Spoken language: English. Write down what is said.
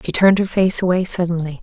She turned her face away suddenly,